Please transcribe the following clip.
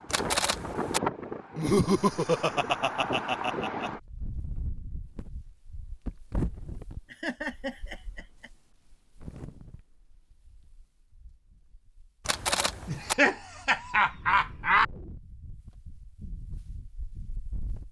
(no speech)